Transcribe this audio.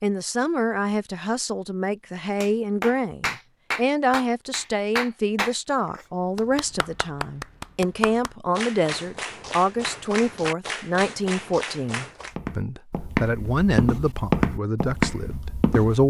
In the summer, I have to hustle to make the hay and grain, and I have to stay and feed the stock all the rest of the time. In Camp on the Desert, August 24th, 1914. That at one end of the pond where the ducks lived, there was a